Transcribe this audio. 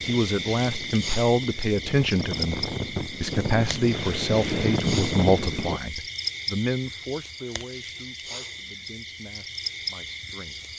he was at last compelled to pay attention to them. His capacity for self-hate was multiplied. The men forced their way through parts of the dense mass by strength.